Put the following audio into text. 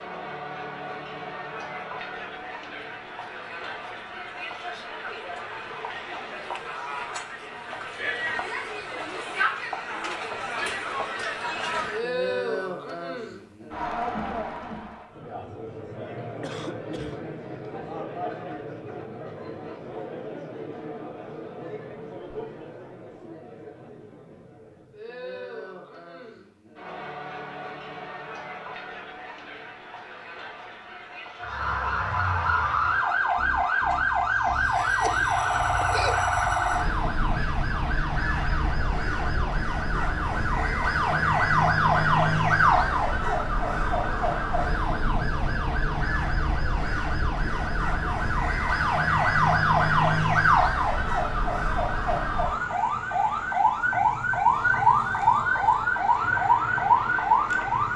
(no speech)